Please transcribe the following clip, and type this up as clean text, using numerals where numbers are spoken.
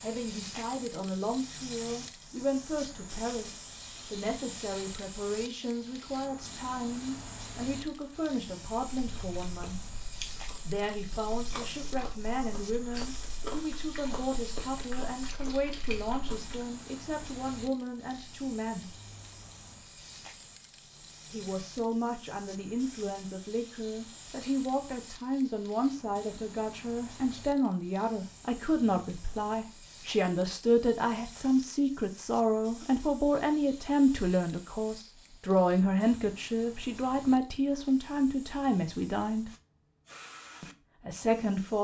Having decided on a long tour, we went first to Paris. The necessary preparations required time, and we took a furnished apartment for 1 month. There we found the shipwrecked men and women, whom he took on board his cutter and conveyed to Launceston, except one woman and 2 men. He was so much under the influence of liquor that he walked at times on one side of the gutter and then on the other. I could not reply. She understood that I had some secret sorrow, and forbore any attempt to learn the cause. Drawing her handkerchief, she dried my tears from time to time as we dined. A second fall